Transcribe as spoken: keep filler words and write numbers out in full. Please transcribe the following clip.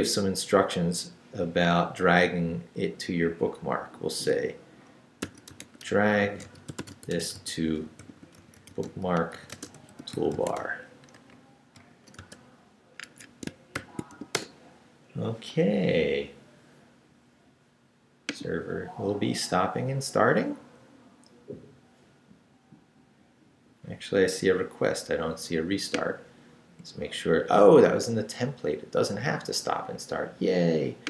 Some instructions about dragging it to your bookmark. We'll say drag this to bookmark toolbar. Okay. Server will be stopping and starting. Actually, I see a request. I don't see a restart. Let's make sure. Oh, that was in the template. It doesn't have to stop and start. Yay!